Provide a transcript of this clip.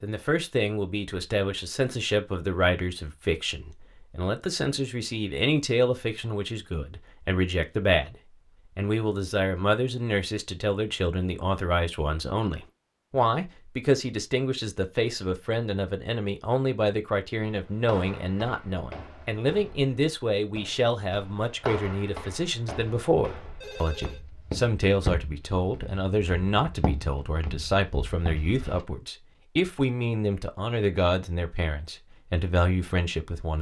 then the first thing will be to establish a censorship of the writers of fiction, and let the censors receive any tale of fiction which is good, and reject the bad. And we will desire mothers and nurses to tell their children the authorized ones only. Why? Because he distinguishes the face of a friend and of an enemy only by the criterion of knowing and not knowing. And living in this way, we shall have much greater need of physicians than before. Some tales are to be told, and others are not to be told to our disciples from their youth upwards, if we mean them to honor the gods and their parents, and to value friendship with one another.